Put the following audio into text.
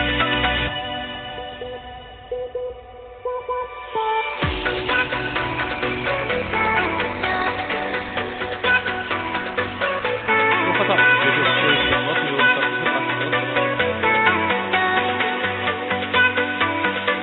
(no speech)